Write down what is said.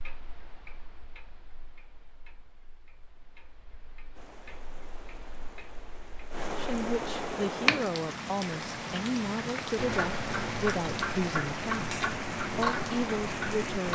In which the hero of almost any novel could adopt, without losing caste, all evils which are